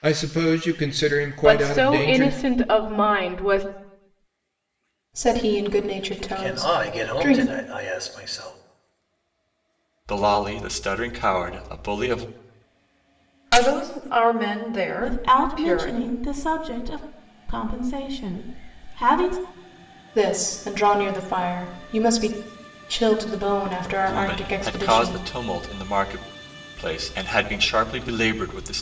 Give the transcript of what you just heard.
I suppose you consider him quite out of danger? But so innocent of mind was, said he in good-natured tones. Can I get home tonight, I ask myself. The lolly, the stuttering coward, a bully of... Are those our men there? Without mentioning the subject of compensation. Having this, and draw near the fire. You must be chilled to the bone after our Arctic expedition. Had caused a tumult in the marketplace, and had been sharply belabored with the